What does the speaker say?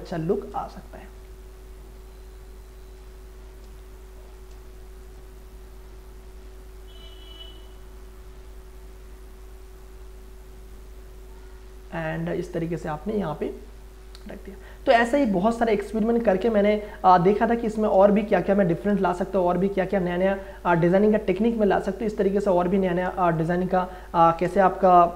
अच्छा लुक आ सकता है। एंड इस तरीके से आपने यहाँ पे रख दिया। तो ऐसा ही बहुत सारे एक्सपेरिमेंट करके मैंने देखा था कि इसमें और भी क्या क्या मैं डिफरेंट ला सकता हूँ, और भी क्या क्या नया नया डिज़ाइनिंग का टेक्निक में ला सकते हो। इस तरीके से और भी नया नया डिज़ाइनिंग का कैसे आपका